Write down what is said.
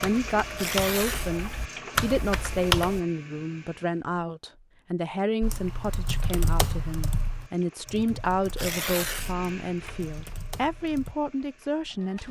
When he got the door open, he did not stay long in the room, but ran out, and the herrings and pottage came after him, and it streamed out over both farm and field. Every important exertion and